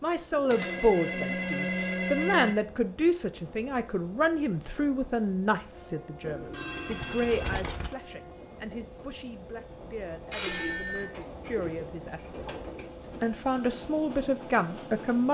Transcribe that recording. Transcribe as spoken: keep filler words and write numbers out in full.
My soul abhors that deed. The man that could do such a thing, I could run him through with a knife," said the German, his grey eyes flashing, and his bushy black beard adding to the murderous fury of his aspect, and found a small bit of gum, a